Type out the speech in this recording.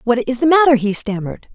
"What is the matter?" he stammered.